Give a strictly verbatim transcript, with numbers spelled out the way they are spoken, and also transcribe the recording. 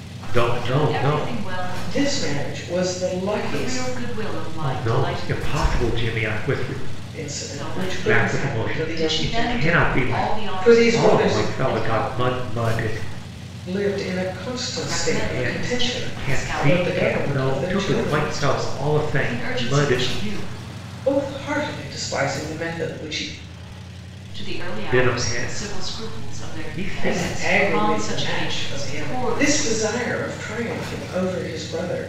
Don't, don't, no. Well. This marriage was the luckiest. The real goodwill of life. No, it's impossible, Jimmy. I whispered. Incident which back with emotion. It cannot be like. For these women, oh, my fellow got mud, mud. Lived in a constant state of contention. Can't see, can't know. Took the white sauce, all the thing. Mud. Both heartily despising the method which he. To the early hours, the civil scruples of their aggravated such match as him. This desire of triumphing over his brother